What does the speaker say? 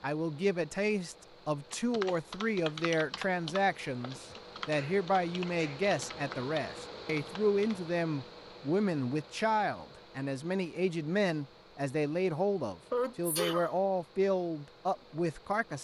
I will give a taste of 2 or 3 of their transactions, that hereby you may guess at the rest. They threw into them women with child, and as many aged men as they laid hold of, till they were all filled up with carcasses.